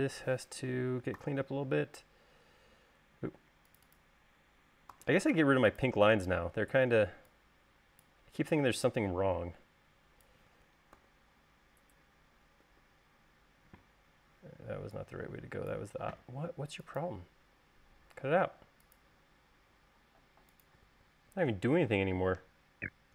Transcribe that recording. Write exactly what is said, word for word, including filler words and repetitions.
This has to get cleaned up a little bit. Oop. I guess I get rid of my pink lines now. They're kind of, I keep thinking there's something wrong. That was not the right way to go. That was the, uh, what? What's your problem? Cut it out. I'm not even doing anything anymore.